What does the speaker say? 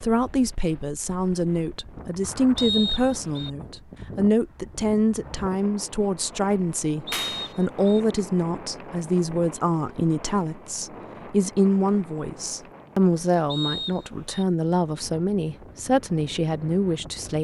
Throughout these papers sounds a note, a distinctive and personal note, a note that tends at times towards stridency, and all that is not, as these words are in italics, is in one voice. Mademoiselle might not return the love of so many. Certainly she had no wish to slay